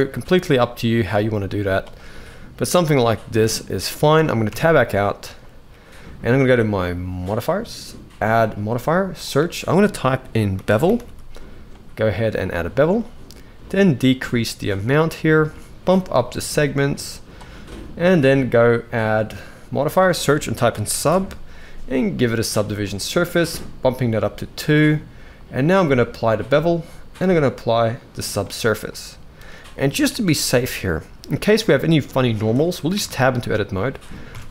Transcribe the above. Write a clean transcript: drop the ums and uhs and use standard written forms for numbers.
Completely up to you how you want to do that. But something like this is fine. I'm going to tab back out and I'm going to go to my modifiers, add modifier, search. I'm going to type in bevel. Go ahead and add a bevel. Then decrease the amount here, bump up the segments, and then go add modifier, search and type in sub and give it a subdivision surface, bumping that up to 2. And now I'm going to apply the bevel and I'm going to apply the subsurface. And just to be safe here, in case we have any funny normals, we'll just tab into edit mode.